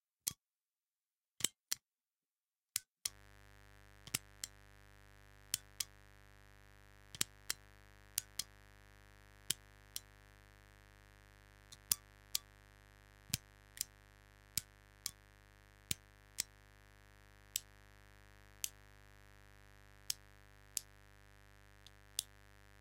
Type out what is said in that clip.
(no speech)